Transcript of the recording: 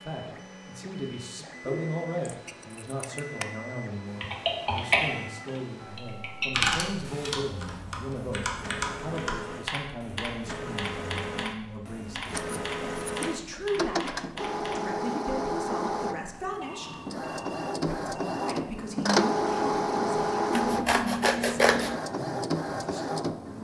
fact, it seemed to be spouting all red and was not circling around anymore. It was spinning slowly ahead. From the plains of old Britain, in the boat, caterpillars were sometimes running spinning or breeze. It is true that directly he built himself, the rest vanished. Because he knew